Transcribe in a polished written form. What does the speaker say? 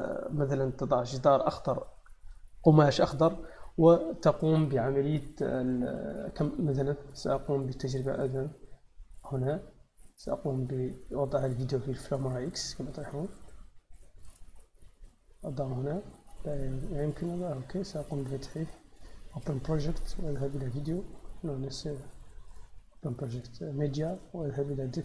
مثلا تضع جدار أخضر، قماش أخضر، وتقوم بعملية مثلا سأقوم بالتجربة هنا، سأقوم بوضع الفيديو في الفلامارا إكس كما تلاحظون، أضعه هنا، لا يمكن أضعه. أوكي، سأقوم بفتحه Open Project وأذهب إلى فيديو، Open Project Media، وأذهب إلى